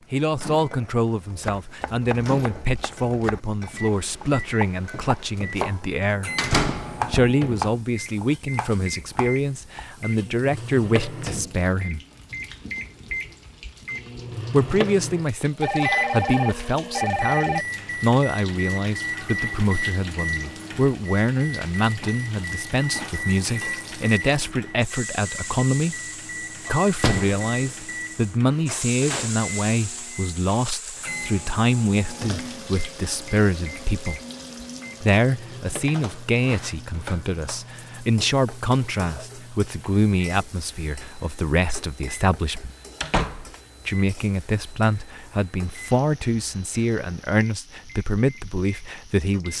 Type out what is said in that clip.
He lost all control of himself and in a moment pitched forward upon the floor, spluttering and clutching at the empty air. Charlie was obviously weakened from his experience and the director wished to spare him. Where previously my sympathy had been with Phelps entirely, now I realised that the promoter had won me. Where Werner and Manton had dispensed with music in a desperate effort at economy, Kaufman realised that money saved in that way was lost through time wasted with dispirited people. There, a scene of gaiety confronted us, in sharp contrast with the gloomy atmosphere of the rest of the establishment. Making at this plant had been far too sincere and earnest to permit the belief that he was